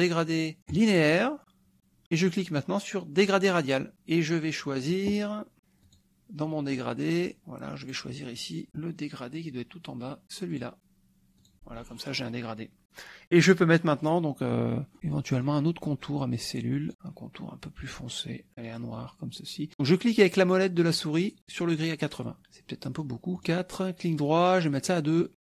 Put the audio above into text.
dégradé linéaire et je clique maintenant sur dégradé radial et je vais choisir dans mon dégradé, voilà, je vais choisir ici le dégradé qui doit être tout en bas, celui-là. Voilà, comme ça j'ai un dégradé. Et je peux mettre maintenant donc éventuellement un autre contour à mes cellules, un contour un peu plus foncé, allez, un noir comme ceci. Donc je clique avec la molette de la souris sur le gris à 80. C'est peut-être un peu beaucoup, 4, clic droit, je vais mettre ça à 2.